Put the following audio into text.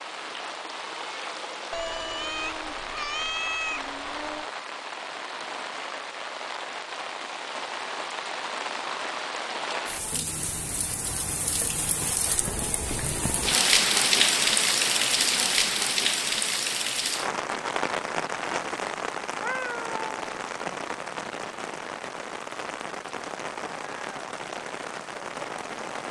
(no speech)